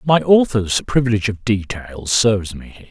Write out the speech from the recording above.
My author's privilege of detail serves me here.